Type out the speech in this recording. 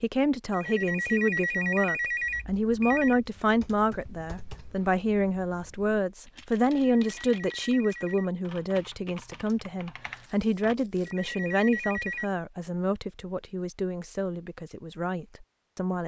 He came to tell Higgins he would give him work, and he was more annoyed to find Margaret there than by hearing her last words, for then he understood that she was the woman who had urged Higgins to come to him, and he dreaded the admission of any thought of her as a motive to what he was doing solely because it was right. And while